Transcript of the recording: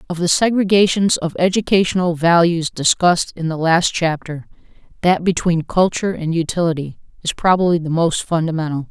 of the segregations of educational values discussed in the last chapter, that between culture and utility is probably the most fundamental.